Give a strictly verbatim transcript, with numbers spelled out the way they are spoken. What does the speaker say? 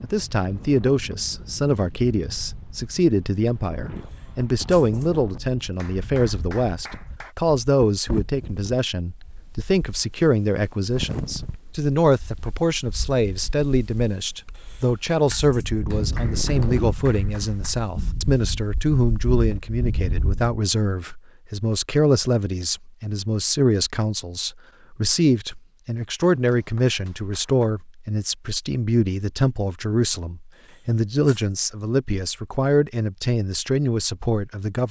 At this time Theodosius, son of Arcadius, succeeded to the empire, and bestowing little attention on the affairs of the West, caused those who had taken possession to think of securing their acquisitions. To the north the proportion of slaves steadily diminished, though chattel servitude was on the same legal footing as in the south. This minister, to whom Julian communicated without reserve his most careless levities and his most serious counsels, received an extraordinary commission to restore in its pristine beauty the temple of Jerusalem, and the diligence of Alypius required and obtained the strenuous support of the government